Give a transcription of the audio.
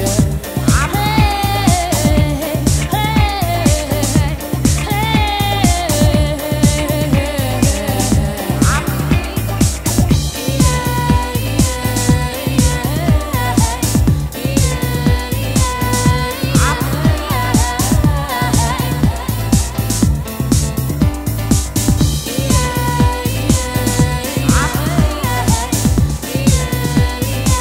(no speech)